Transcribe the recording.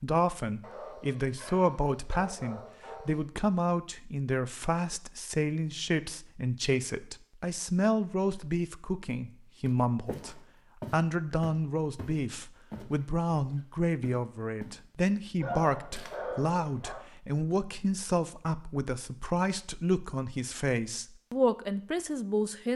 And often, if they saw a boat passing, they would come out in their fast-sailing ships and chase it. "I smell roast beef cooking," he mumbled. "Underdone roast beef, with brown gravy over it." Then he barked loud and woke himself up with a surprised look on his face. Walk and press his bull's